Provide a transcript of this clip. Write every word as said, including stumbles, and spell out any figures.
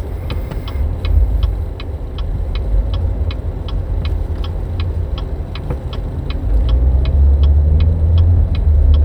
(no speech)